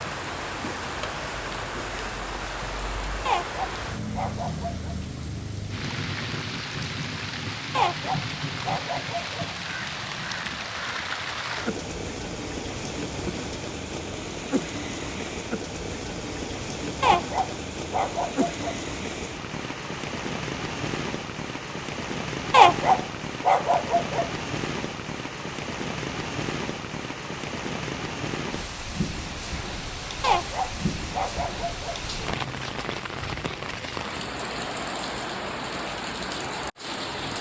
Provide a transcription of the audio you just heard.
(no speech)